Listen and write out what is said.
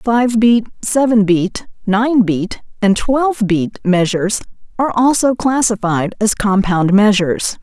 5-beat, 7-beat, 9-beat, and 12-beat measures are also classified as compound measures.